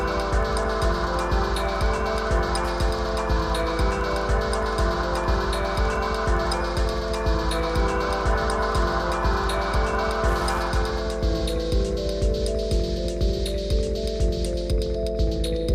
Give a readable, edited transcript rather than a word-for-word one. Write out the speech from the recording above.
(no speech)